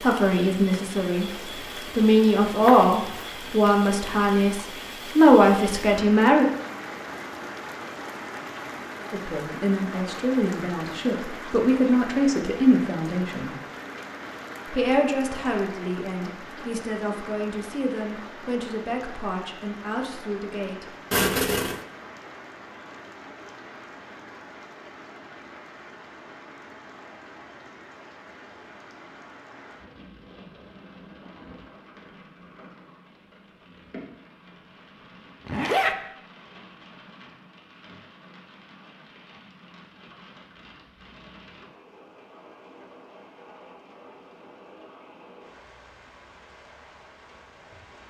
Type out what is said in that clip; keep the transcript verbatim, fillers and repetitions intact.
Suffering is necessary. The meaning of all. One must harness. My wife is getting married. In an Australian-bound ship, but we could not trace it to any foundation. He air-dressed hurriedly and, instead of going to see them, went to the back porch and out through the gate.